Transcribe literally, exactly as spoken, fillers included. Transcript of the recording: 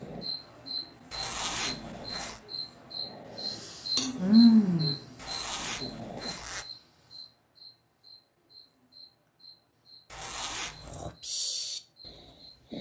Mm.